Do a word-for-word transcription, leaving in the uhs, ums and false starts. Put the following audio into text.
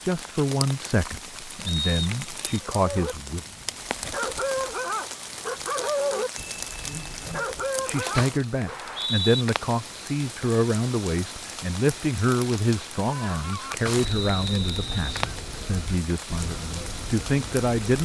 just for one second, and then she caught his whip. She staggered back, and then Lecoq seized her around the waist, and lifting her with his strong arms, carried her out into the passage. Said he despondently, "To think that I didn't